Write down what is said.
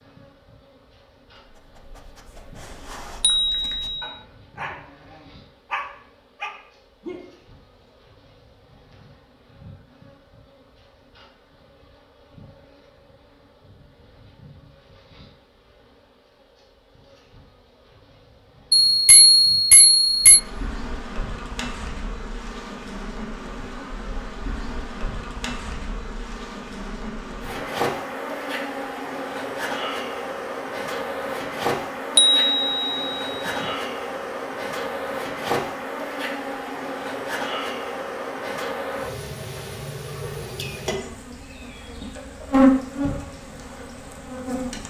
(no speech)